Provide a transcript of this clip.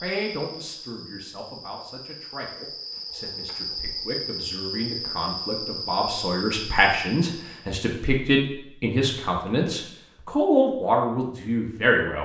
"Pray don't disturb yourself about such a trifle," said Mr. Pickwick, observing the conflict of Bob Sawyer's passions as depicted in his countenance. "Cold water will do very well.